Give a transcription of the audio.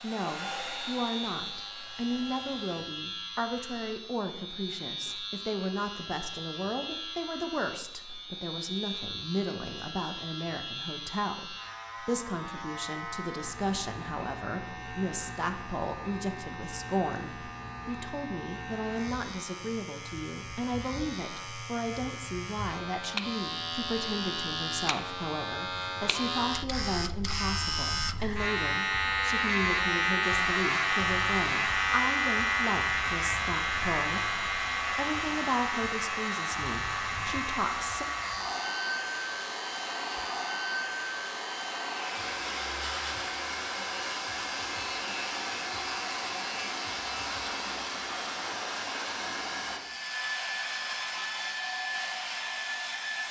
No, you are not, and you never will be, arbitrary or capricious. If they were not the best in the world, they were the worst. But there was nothing middling about an American hotel. This contribution to the discussion, however, Miss Stackpole rejected with scorn. You told me that I am not disagreeable to you, and I believe it, for I don't see why that should be. She pretended to herself, however, that she thought the event impossible, and later she communicated her disbelief to her friend. I don't like Miss Stackpole. Everything about her displeases me. She talks so